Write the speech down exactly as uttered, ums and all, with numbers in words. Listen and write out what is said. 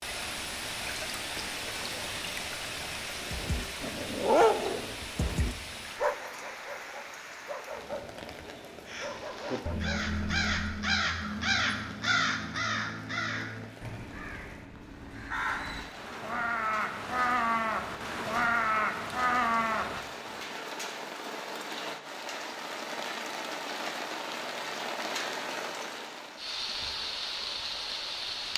(no speech)